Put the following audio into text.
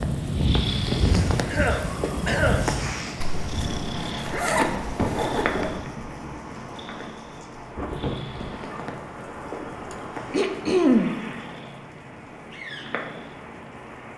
(no speech)